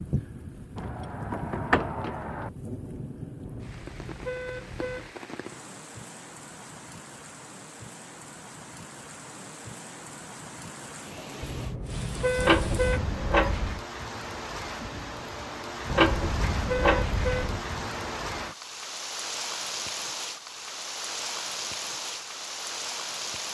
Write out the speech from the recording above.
(no speech)